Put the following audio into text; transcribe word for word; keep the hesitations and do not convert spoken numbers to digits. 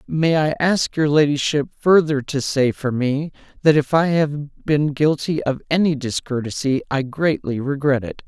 May I ask your ladyship further to say for me, that if I have been guilty of any discourtesy, I greatly regret it.